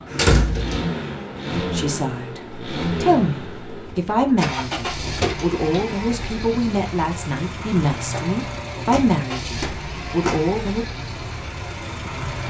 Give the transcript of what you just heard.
She sighed. Tell me, if I married you, would all those people we met last night be nice to me? If I married you, would all those...